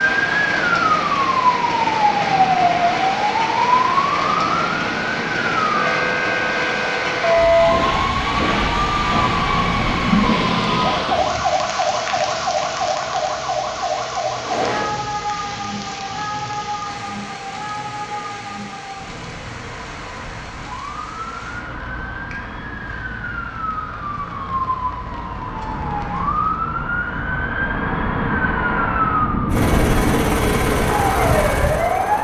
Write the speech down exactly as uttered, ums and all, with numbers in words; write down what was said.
(no speech)